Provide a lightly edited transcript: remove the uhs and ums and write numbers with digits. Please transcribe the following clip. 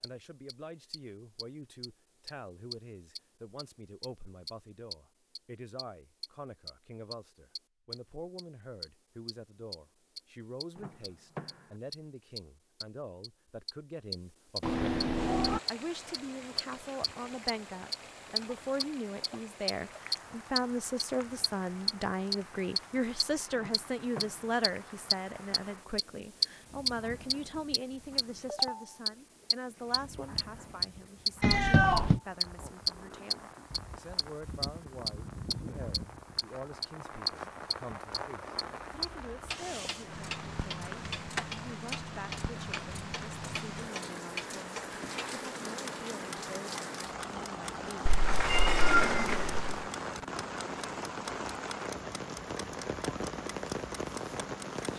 and I should be obliged to you were you to tell who it is that wants me to open my bothy door. It is I, Connachar, King of Ulster. When the poor woman heard who was at the door, she rose with haste and let in the king and all that could get in of the I wished to be in the castle on the Benga, and before he knew it, he was there, and found the sister of the sun dying of grief. Your sister has sent you this letter, he said, and added quickly, Oh, mother, can you tell me anything of the sister of the sun? And as the last one passed by him, he saw she had a feather missing from her tail. Send word far and wide to Erin, to all his kinspeople, to come to the feast. But I can do it still, he cried with delight. He rushed back to the chamber and kissed the sleeping woman on his face. He had no feeling of those